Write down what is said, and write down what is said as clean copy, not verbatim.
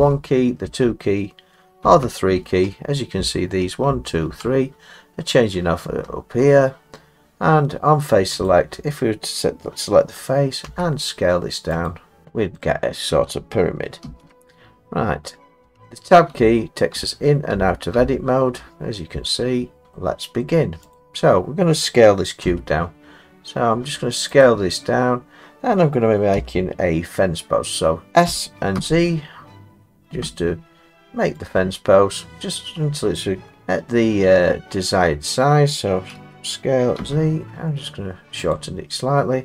1 key, the 2 key or the 3 key. As you can see, these 1, 2, 3 are changing off up here. And on face select, if we were to select the face and scale this down, we'd get a sort of pyramid. Right, the tab key takes us in and out of edit mode. As you can see, let's begin. So we're going to scale this cube down. So I'm just going to scale this down, and I'm going to be making a fence post. So S and Z just to make the fence post just until it's at the desired size. So scale Z, I'm just going to shorten it slightly.